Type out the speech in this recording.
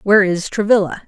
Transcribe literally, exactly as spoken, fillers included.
Where is Travilla?